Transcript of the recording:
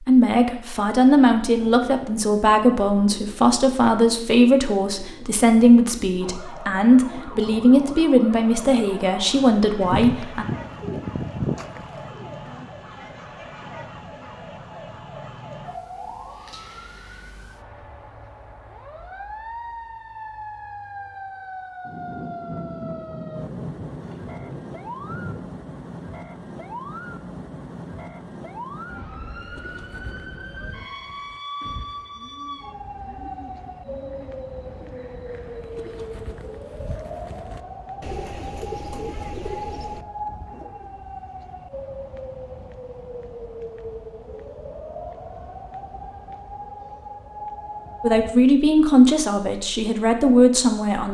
And Meg, far down the mountain, looked up and saw Bag of Bones, her foster father's favourite horse, descending with speed, and, believing it to be ridden by Mr. Hager, she wondered why, without really being conscious of it, she had read the word somewhere on